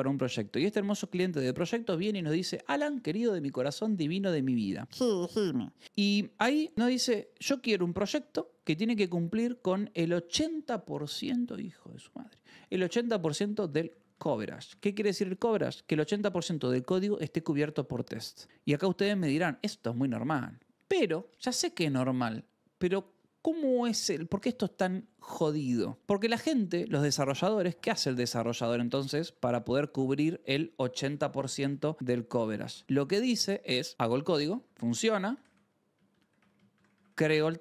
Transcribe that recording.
para un proyecto. Y este hermoso cliente de proyectos viene y nos dice: Alan, querido de mi corazón, divino de mi vida. Sí, decime. Y ahí nos dice: yo quiero un proyecto que tiene que cumplir con el 80%, hijo de su madre, el 80% del coverage. ¿Qué quiere decir el coverage? Que el 80% del código esté cubierto por test. Y acá ustedes me dirán: esto es muy normal. Pero, ya sé que es normal, pero ¿cómo es por qué esto es tan jodido? Porque la gente, los desarrolladores, ¿qué hace el desarrollador entonces para poder cubrir el 80% del coverage? Lo que dice es: hago el código, funciona, creo el